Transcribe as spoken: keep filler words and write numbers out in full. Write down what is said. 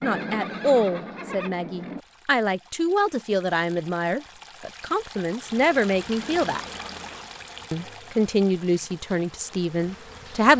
"Not at all," said Maggie. "I like too well to feel that I am admired, but compliments never make me feel that," continued Lucy, turning to Stephen. "To have